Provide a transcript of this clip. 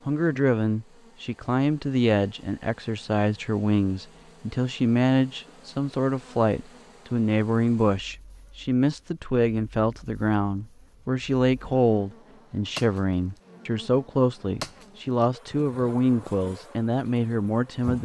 Hunger-driven, she climbed to the edge and exercised her wings until she managed some sort of flight to a neighboring bush. She missed the twig and fell to the ground, where she lay cold and shivering. She was so closely, she lost 2 of her wing quills, and that made her more timid